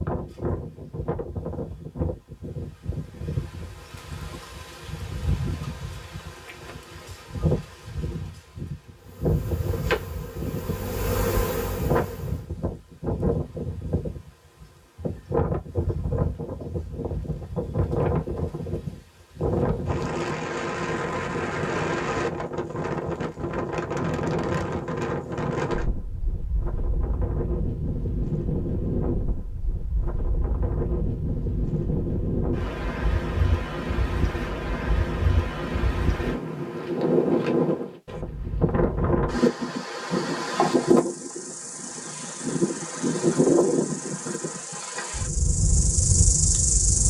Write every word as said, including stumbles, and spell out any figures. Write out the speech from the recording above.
(no speech)